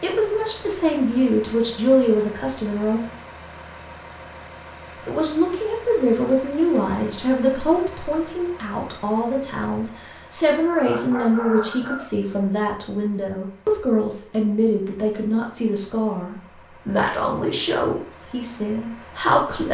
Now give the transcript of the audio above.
It was much the same view to which Julia was accustomed in Rome. It was looking at the river with new eyes, to have the poet pointing out all the towns, 7 or 8 in number, which he could see from that window. Both girls admitted that they could not see the scar. "That only shows," he said, "how clever